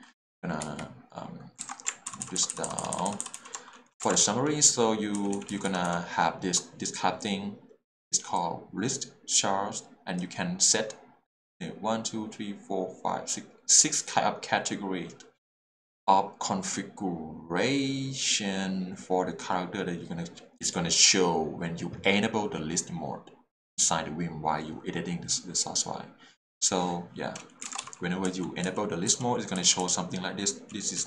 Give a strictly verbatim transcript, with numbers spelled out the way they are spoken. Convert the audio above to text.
I'm gonna um, this down for the summary. So you you're gonna have this this type thing. It's called list charts, and you can set one, two, three, four, five, six, six kind of category of configuration for the character that you're gonna is gonna show when you enable the list mode inside the Vim while you editing the, the source file. So yeah, whenever you enable the list mode, it's gonna show something like this. This is